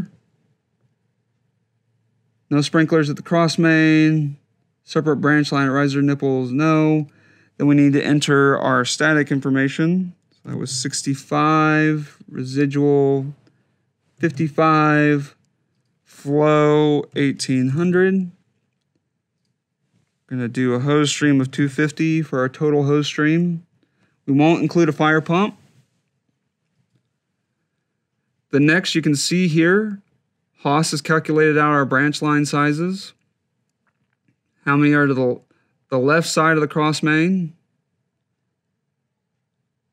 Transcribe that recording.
No sprinklers at the cross main. Separate branch line at riser nipples, no. Then we need to enter our static information. So that was 65, residual 55, flow 1800. Going to do a hose stream of 250 for our total hose stream. We won't include a fire pump. The next you can see here, Haas has calculated out our branch line sizes. How many are to the left side of the cross main?